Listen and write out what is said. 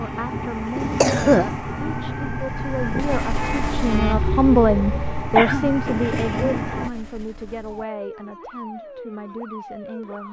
After many years, each equal to a year of teaching and of humbling, there seemed to be a good time for me to get away and attend to my duties in England.